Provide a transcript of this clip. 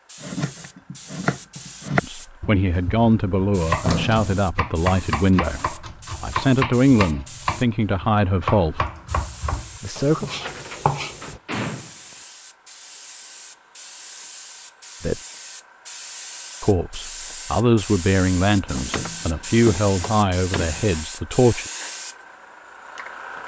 When he had gone to Ballure and shouted up at the lighted window, "I've sent her to England, thinking to hide her fault." The circle? That corpse. Others were bearing lanterns, and a few held high over their heads the torches.